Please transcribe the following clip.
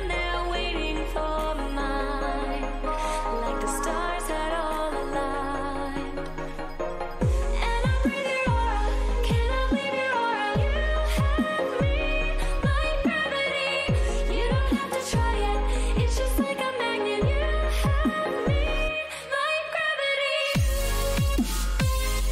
(no speech)